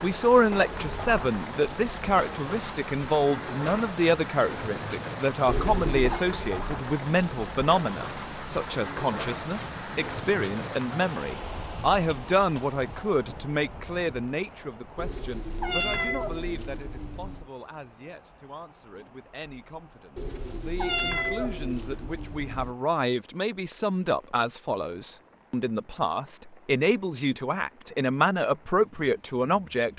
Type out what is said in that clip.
We saw in Lecture 7 that this characteristic involves none of the other characteristics that are commonly associated with mental phenomena, such as consciousness, experience, and memory. I have done what I could to make clear the nature of the question, but I do not believe that it is possible as yet to answer it with any confidence. The conclusions at which we have arrived may be summed up as follows. In the past, enables you to act in a manner appropriate to an object